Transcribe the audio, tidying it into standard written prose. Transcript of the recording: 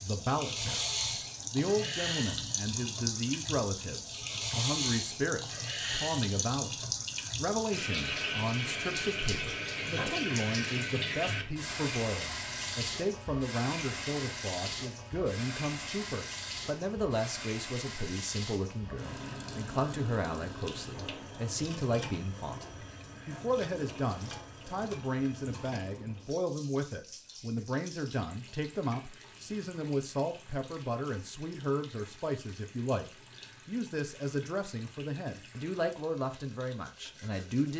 The ballot test. The old gentleman and his diseased relatives. A hungry spirit palming a ballot. Revelations on strips of paper. The tenderloin is the best piece for broiling. A steak from the round or silver cloth is good and comes cheaper. But nevertheless, Grace was a pretty, simple-looking girl, and clung to her ally closely, and seemed to like being fondled. Before the head is done, tie the brains in a bag and boil them with it. When the brains are done, take them up, season them with salt, pepper, butter, and sweet herbs or spices if you like. Use this as a dressing for the head. I do like Lord Lufton very much, and I do